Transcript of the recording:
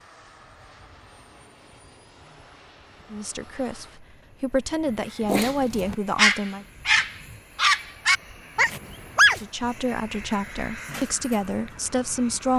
Mr. Crisp, who pretended that he had no idea who the author might be. Chapter after chapter, fixed together, stuffed some straw